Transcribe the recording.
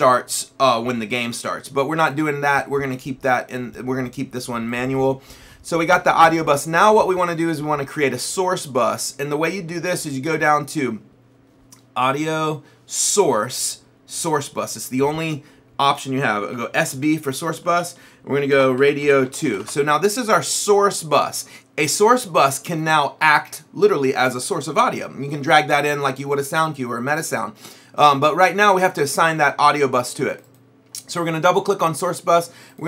starts when the game starts. But we're not doing that. We're going to keep that in. We're going to keep this one manual. So we got the audio bus. Now what we want to do is we want to create a source bus. And the way you do this is you go down to audio source bus. It's the only option you have. I'll go SB for source bus. We're going to go radio 2. So now this is our source bus. A source bus can now act literally as a source of audio. You can drag that in like you would a sound cue or a Metasound. But right now we have to assign that audio bus to it. So we're going to double click on source bus.